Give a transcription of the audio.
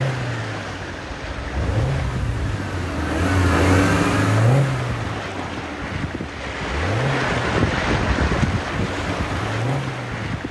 (no speech)